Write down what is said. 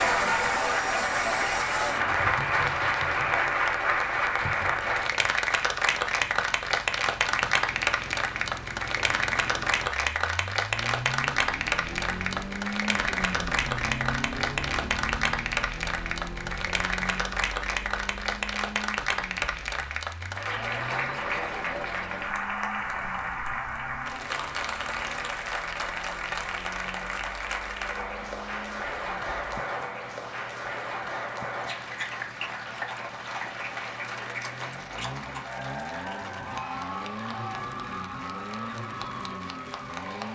(no speech)